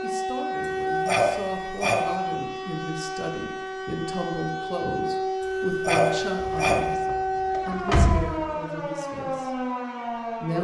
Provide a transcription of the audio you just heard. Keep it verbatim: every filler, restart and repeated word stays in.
He started when he saw poor Autumn in his study in tumbled clothes, with bloodshot eyes and his hair over his face. Now